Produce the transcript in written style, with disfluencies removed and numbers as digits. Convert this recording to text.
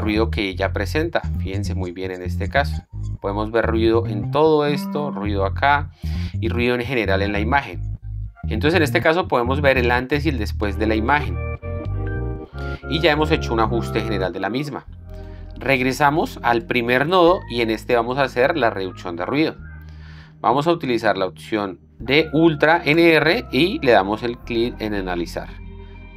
ruido que ella presenta. Fíjense muy bien en este caso. Podemos ver ruido en todo esto, ruido acá y ruido en general en la imagen. Entonces en este caso podemos ver el antes y el después de la imagen. Y ya hemos hecho un ajuste general de la misma. Regresamos al primer nodo y en este vamos a hacer la reducción de ruido. Vamos a utilizar la opción de Ultra NR y le damos el clic en analizar.